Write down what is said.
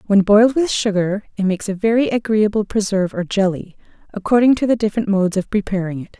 When boiled with sugar, it makes a very agreeable preserve or jelly, according to the different modes of preparing it.